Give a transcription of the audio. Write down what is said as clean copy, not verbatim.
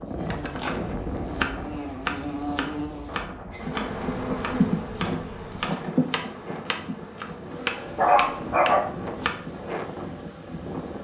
(no speech)